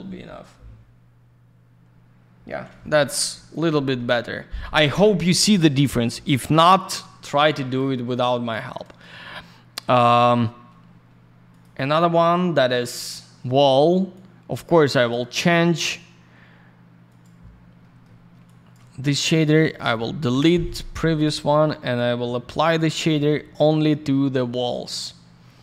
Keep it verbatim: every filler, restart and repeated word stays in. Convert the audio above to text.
be enough. Yeah, that's a little bit better. I hope you see the difference. If not, try to do it without my help. Um, another one that is wall. Of course, I will change this shader. I will delete previous one and I will apply the shader only to the walls.